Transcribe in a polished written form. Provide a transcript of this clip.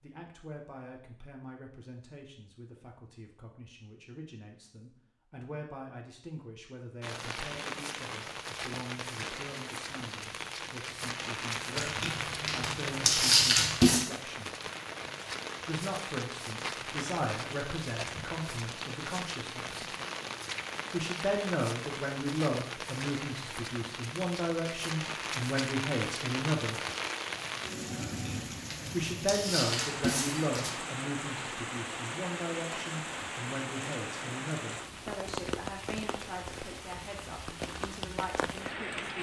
The act whereby I compare my representations with the faculty of cognition which originates them, and whereby I distinguish whether they are compared with each other as belonging to the pure understanding or to something intellectual, and so abstraction. Does not, for instance, desire represent a complement of the consciousness? We should then know that when we love, a movement is produced in one direction, and when we hate, in another. We should then know that when we love, a movement is produced in one direction, and when we hate, in another. Fellowship that have vainly tried to put their heads up into the light of